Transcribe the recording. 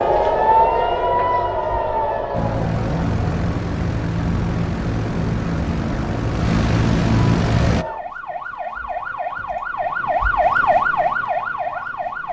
(no speech)